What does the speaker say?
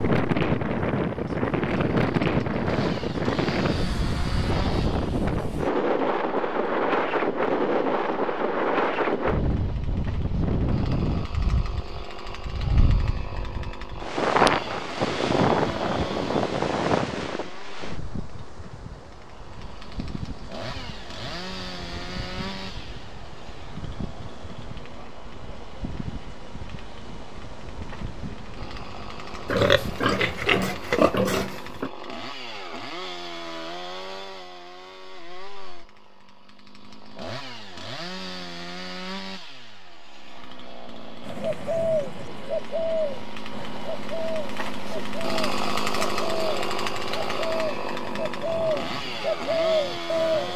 (no speech)